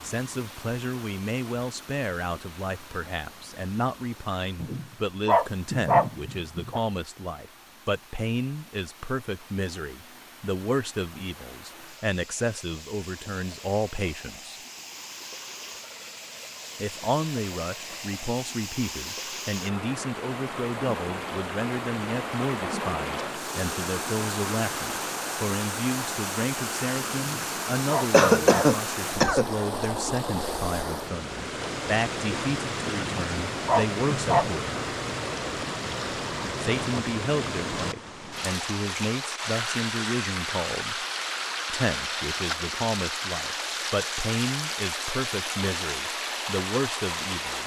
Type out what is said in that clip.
Sense of pleasure we may well spare out of life perhaps, and not repine, but live content, which is the calmest life. But pain is perfect misery, the worst of evils, and excessive overturns all patience. If on they rush, repulse repeated, and indecent overthrow doubled would render them yet more despised, and to their foes a laughter. For in view stood rank of seraphim, another way posture to explode their second fire of thunder. Back defeated to return, they were sepulchred. Satan beheld their plight, and to his mates thus in derision called, Tent, which is the calmest life, but pain is perfect misery, the worst of evils,